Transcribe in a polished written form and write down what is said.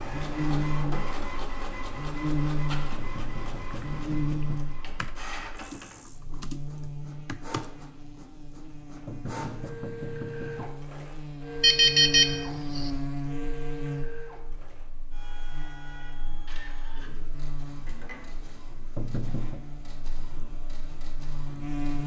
(no speech)